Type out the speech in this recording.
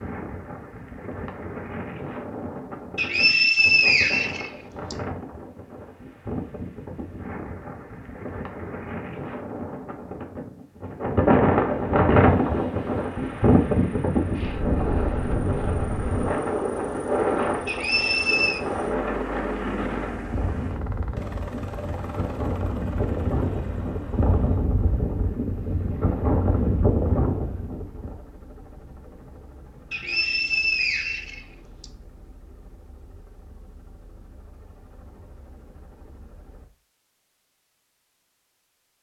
(no speech)